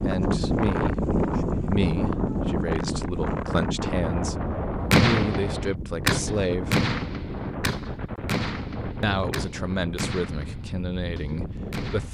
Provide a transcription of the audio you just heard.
And me, she raised little clenched hands. Me, they stripped like a slave. Now it was a tremendous rhythmic cannonading with